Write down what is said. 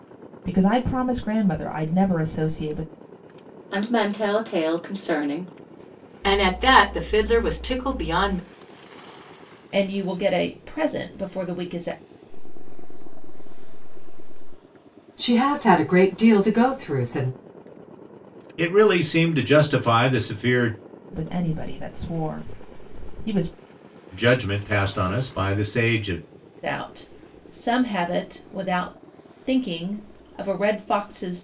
because I promised grandmother I'd never associate with. And men tell a tale concerning. And at that the fiddler was tickled beyond. And you will get a present before the week is out. She has had a great deal to go through, said. It really seemed to justify the severe. With anybody that swore. He was. Judgment passed on us by the sage of. Out. Some have it without thinking of a red fox's